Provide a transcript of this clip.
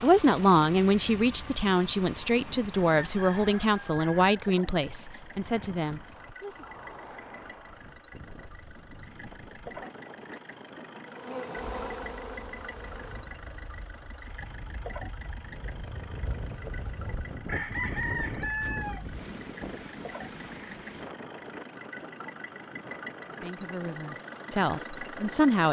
It was not long, and when she reached the town she went straight to the dwarfs, who were holding council in a wide green place, and said to them: bank of a river itself, and somehow